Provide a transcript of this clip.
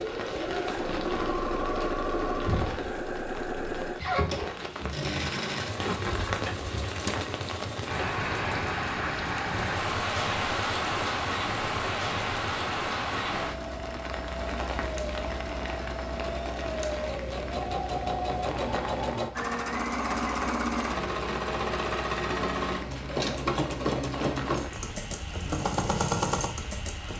(no speech)